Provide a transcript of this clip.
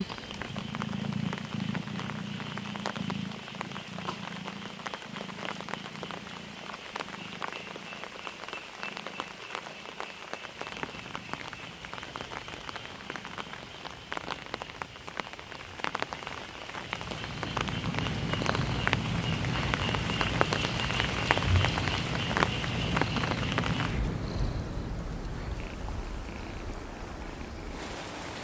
(no speech)